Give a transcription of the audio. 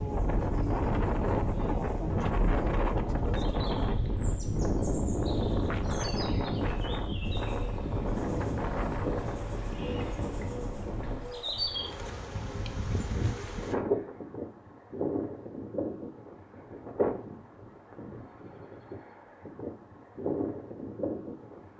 (no speech)